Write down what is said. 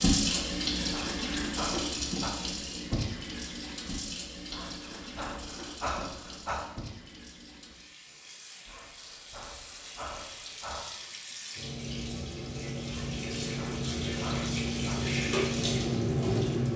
(no speech)